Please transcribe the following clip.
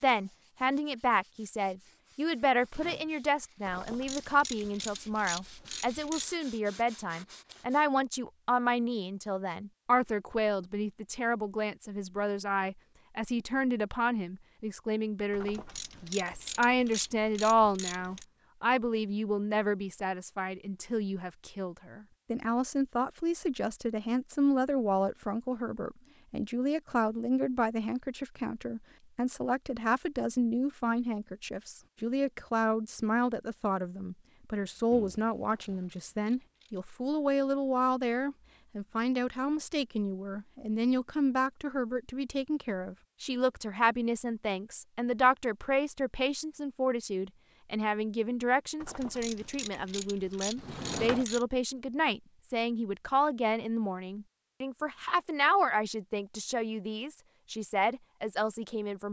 Then, handing it back, he said, "You had better put it in your desk now and leave the copying until tomorrow, as it will soon be your bedtime, and I want you on my knee until then." Arthur quailed beneath the terrible glance of his brother's eye as he turned it upon him, exclaiming bitterly, "Yes, I understand it all now. I believe you will never be satisfied until you have killed her." Then Allison thoughtfully suggested a handsome leather wallet for Uncle Herbert, and Julia Cloud lingered by the handkerchief counter and selected half a dozen new fine handkerchiefs. Julia Cloud smiled at the thought of them, but her soul was not watching them just then. "You'll fool away a little while there and find out how mistaken you were, and then you'll come back to Herbert to be taken care of." She looked her happiness and thanks, and the doctor praised her patience and fortitude, and having given directions concerning the treatment of the wounded limb, bade his little patient good night, saying he would call again in the morning. "Waiting for half an hour, I should think, to show you these," she said, as Elsie came in from